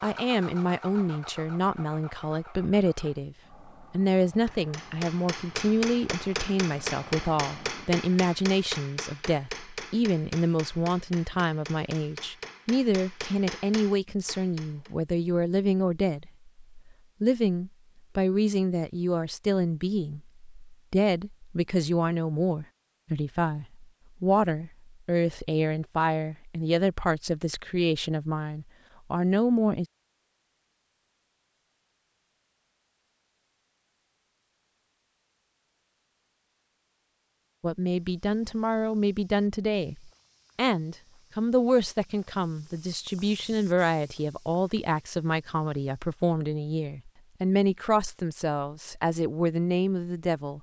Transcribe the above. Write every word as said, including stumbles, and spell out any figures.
I am in my own nature not melancholic but meditative, and there is nothing I have more continually entertained myself withal than imaginations of death, even in the most wanton time of my age. Neither can it any way concern you whether you are living or dead. Living, by reason that you are still in being; dead, because you are no more. thirty-five. Water, earth, air, and fire, and the other parts of this creation of mine, are no more what may be done tomorrow may be done today, and, come the worst that can come, the distribution and variety of all the acts of my comedy are performed in a year, and many cross themselves, as it were the name of the devil,